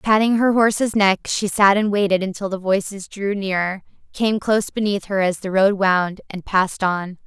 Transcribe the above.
Patting her horse's neck, she sat and waited until the voices drew nearer, came close beneath her as the road wound, and passed on.